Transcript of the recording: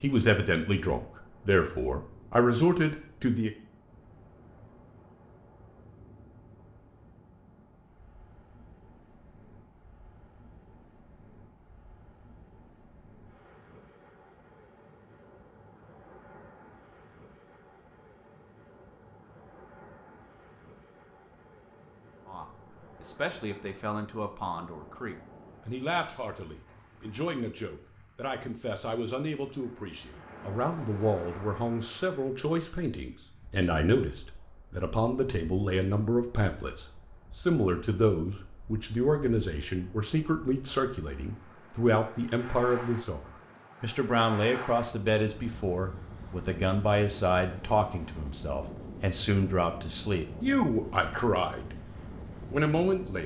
He was evidently drunk. Therefore, I resorted to the especially if they fell into a pond or a creek. And he laughed heartily, enjoying a joke that I confess I was unable to appreciate. Around the walls were hung several choice paintings, and I noticed that upon the table lay a number of pamphlets, similar to those which the organization were secretly circulating throughout the Empire of the Tsar. Mr. Brown lay across the bed as before, with a gun by his side, talking to himself, and soon dropped to sleep. "You!" I cried, when a moment later